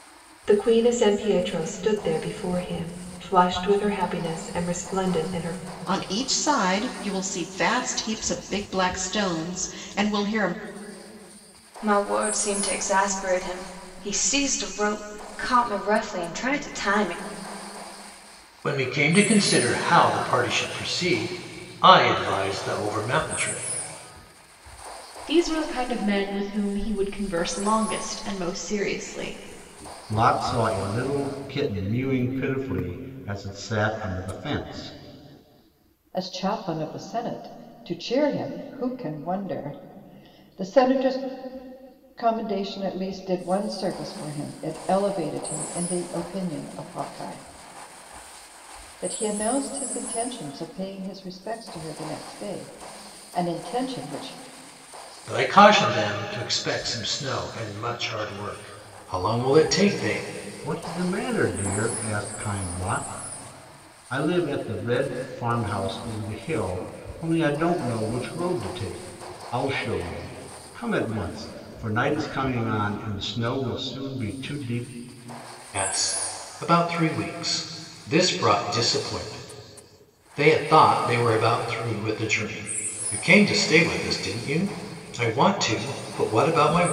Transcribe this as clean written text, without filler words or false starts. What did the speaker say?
The Queen of San Pietro stood there before him, flushed with her happiness and resplendent in her. On each side you will see vast heaps of big black stones, and will hear him. My words seemed to exasperate him. He seized a rope, caught me roughly, and tried to tie me. When we came to consider how the party should proceed, I advised the over-mountain trip. These were the kind of men with whom he would converse longest and most seriously. Lot saw a little kitten mewing pitifully as it sat under the fence. As chaplain of the Senate, to cheer him, who can wonder? The senator's commendation at least did one service for him. It elevated him in the opinion of Hawkeye. But he announced his intentions of paying his respects to her the next day, an intention which... But I cautioned them to expect some snow and much hard work. How long will it take, they? What's the matter, dear? Asked kind Lot. I live at the red farmhouse over the hill, only I don't know which road to take. I'll show you. Come at once, for night is coming on and the snow will soon be too deep. Yes, about 3 weeks. This brought disappointment. They had thought they were about through with the journey. You came to stay with us, didn't you? I want to, but what about my